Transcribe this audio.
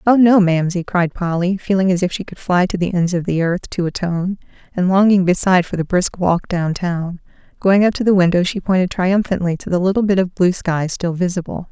"Oh, no, Mamsie," cried Polly, feeling as if she could fly to the ends of the earth to atone, and longing beside for the brisk walk downtown. Going up to the window, she pointed triumphantly to the little bit of blue sky still visible.